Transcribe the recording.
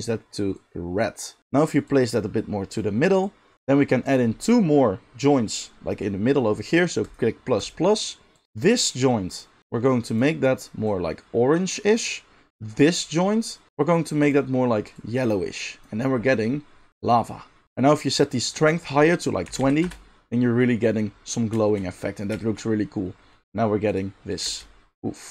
that to red. Now if you place that a bit more to the middle, then we can add in 2 more joints like in the middle over here. So click ++. This joint, we're going to make that more like orange-ish. This joint, we're going to make that more like yellowish. And then we're getting lava. And now if you set the strength higher to like 20, then you're really getting some glowing effect. And that looks really cool. Now we're getting this. Oof.